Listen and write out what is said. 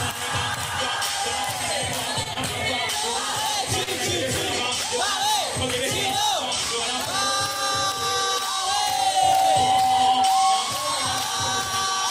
(no speech)